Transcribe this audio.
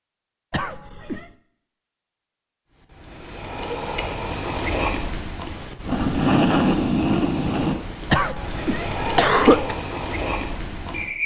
(no speech)